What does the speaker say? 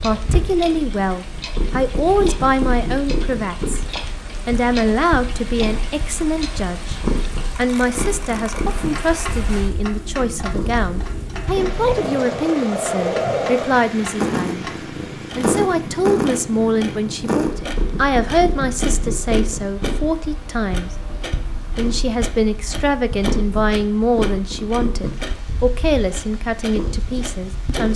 particularly well. I always buy my own cravats and am allowed to be an excellent judge. And my sister has often trusted me in the choice of a gown. I am fond of your opinion, sir, replied Mrs. Lang, and so I told Miss Morland when she bought it. I have heard my sister say so 40 times, and she has been extravagant in buying more than she wanted, or careless in cutting it to pieces.